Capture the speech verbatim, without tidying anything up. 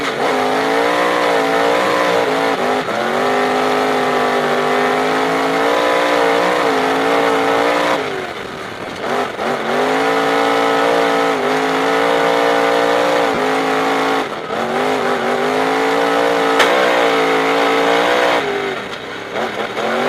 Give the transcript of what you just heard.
(no speech)